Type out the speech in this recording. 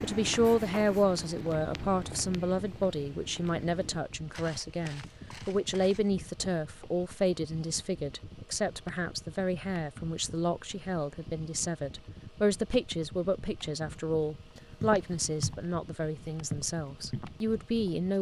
but to be sure the hair was, as it were, a part of some beloved body which she might never touch and caress again, but which lay beneath the turf, all faded and disfigured, except perhaps the very hair from which the lock she held had been dissevered, whereas the pictures were but pictures after all, likenesses, but not the very things themselves. You would be in no